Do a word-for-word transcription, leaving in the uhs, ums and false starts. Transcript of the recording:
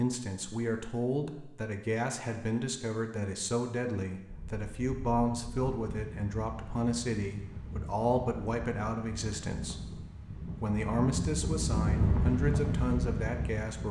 instance, we are told that a gas had been discovered that is so deadly that a few bombs filled with it and dropped upon a city would all but wipe it out of existence. When the armistice was signed, hundreds of tons of that gas were